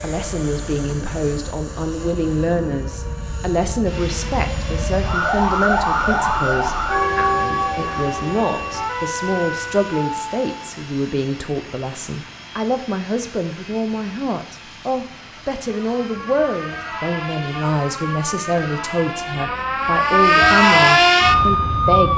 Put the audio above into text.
A lesson was being imposed on unwilling learners, a lesson of respect for certain fundamental principles, and it was not the small struggling states who were being taught the lesson. I love my husband with all my heart. Oh, better than all the world. Very many lies were necessarily told to her by all the family. They begged